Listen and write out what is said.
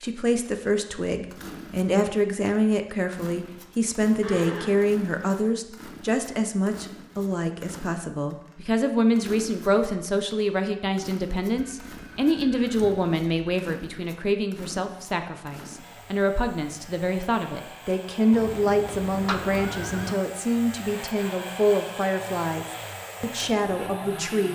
She placed the first twig, and after examining it carefully, he spent the day carrying her others just as much alike as possible. Because of women's recent growth and socially recognized independence, any individual woman may waver between a craving for self-sacrifice and a repugnance to the very thought of it. They kindled lights among the branches until it seemed to be tangled full of fireflies. The shadow of the tree